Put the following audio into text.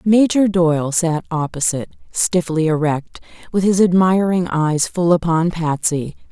Major Doyle sat opposite, stiffly erect, with his admiring eyes full upon Patsy,